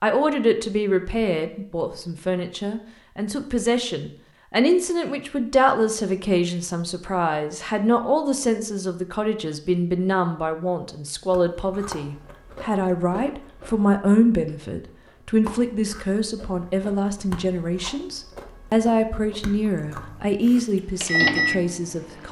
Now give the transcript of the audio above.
I ordered it to be repaired, bought some furniture, and took possession, an incident which would doubtless have occasioned some surprise, had not all the senses of the cottagers been benumbed by want and squalid poverty. Had I right, for my own benefit, to inflict this curse upon everlasting generations? As I approached nearer, I easily perceived the traces of